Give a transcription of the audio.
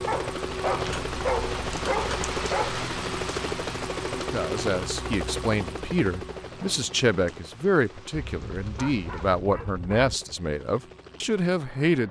Because, as he explained to Peter, Mrs. Chebec is very particular indeed about what her nest is made of. Should have hated